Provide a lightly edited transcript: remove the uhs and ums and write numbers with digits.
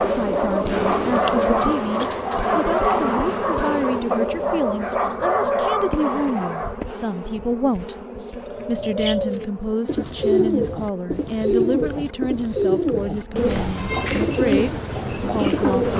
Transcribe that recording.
sighed Dorothy. "As for forgiving, without having the least desire to hurt your feelings, I must candidly warn you, some people won't." Mr. Danton composed his chin in his collar, and deliberately turned himself toward his companion. "I'm afraid," Hollis Locke